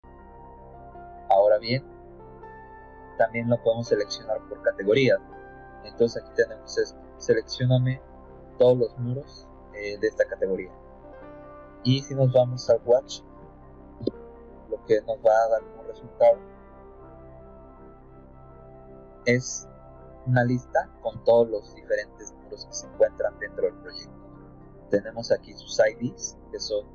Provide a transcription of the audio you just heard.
Ahora bien, también lo podemos seleccionar por categorías. Entonces aquí tenemos esto: seleccióname todos los muros de esta categoría. Y si nos vamos al watch, lo que nos va a dar como resultado es una lista con todos los diferentes muros que se encuentran dentro del proyecto. Tenemos aquí sus IDs, que son